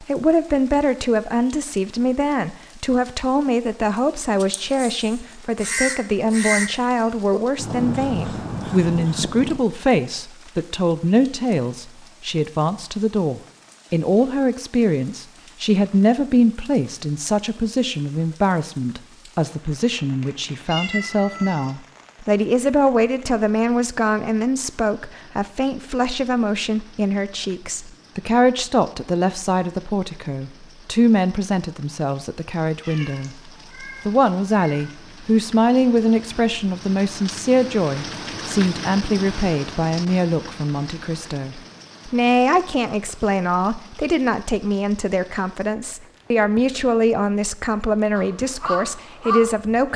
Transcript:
It would have been better to have undeceived me then, to have told me that the hopes I was cherishing for the sake of the unborn child were worse than vain. With an inscrutable face that told no tales, she advanced to the door. In all her experience, she had never been placed in such a position of embarrassment as the position in which she found herself now. Lady Isabel waited till the man was gone and then spoke, a faint flush of emotion in her cheeks. The carriage stopped at the left side of the portico. 2 men presented themselves at the carriage window. The one was Ali, who, smiling with an expression of the most sincere joy, seemed amply repaid by a mere look from Monte Cristo. Nay, I can't explain all. They did not take me into their confidence. We are mutually on this complimentary discourse. It is of no